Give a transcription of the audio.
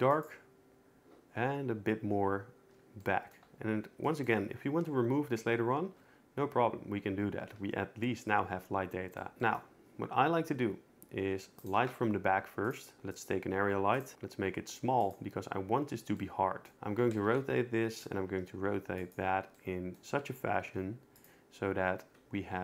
dark and a bit more back. And once again, if you want to remove this later on, no problem, we can do that. We at least now have light data. Now, what I like to do is light from the back first. Let's take an area light. Let's make it small because I want this to be hard. I'm going to rotate this and I'm going to rotate that in such a fashion so that we have